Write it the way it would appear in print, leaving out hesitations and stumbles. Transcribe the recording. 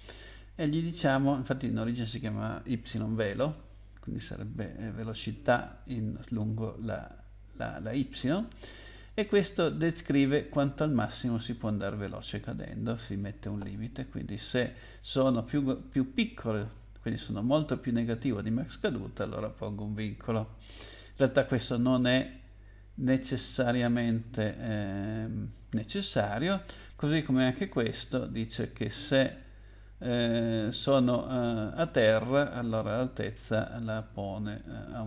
e gli diciamo, infatti in origine si chiama y velo, quindi sarebbe velocità lungo la y, e questo descrive quanto al massimo si può andare veloce cadendo, si mette un limite, quindi se sono più piccole, quindi sono molto più negativo di max caduta, allora pongo un vincolo. In realtà questo non è necessariamente necessario, così come anche questo dice che se sono a terra, allora l'altezza la pone a